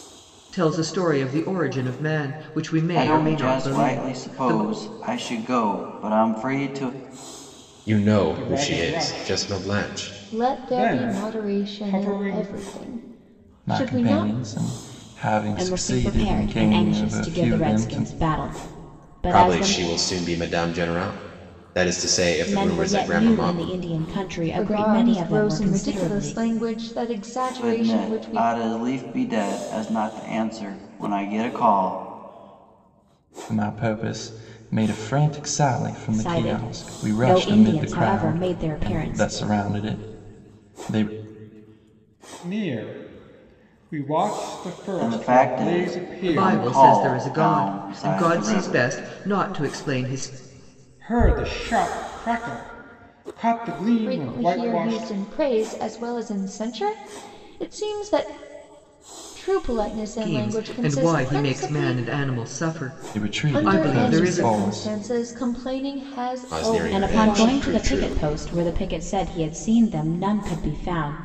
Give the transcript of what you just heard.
tells a story of the origin of man, which we may or may not believe. I don't just rightly suppose I should go, but I'm free to... You know who she is, Jessica Blanche. Let there be moderation in everything. Should we not? And we're prepared and anxious to give the Redskins battle. But probably she will soon be Madame General. That is to say, if the rumors that Grandmama... in the Indian country, a great many of them were ridiculous language, that exaggeration which we... I'd as lief be dead as not to answer when I get a call. For my purpose, made a frantic sally from the kiosk. We rushed amid the crowd, however, made their appearance. That surrounded it. They... Near. We watched the first blaze appear. The Bible says there is a God, and God sees best not to explain his... Heard the sharp crackle, caught the gleam of whitewashed... Frequently here used in praise as well as in censure? It seems that true politeness in language consists and why he makes man and animals suffer. Under any circumstances, complaining has... And upon going to the picket post where the picket said he had seen them, none could be found.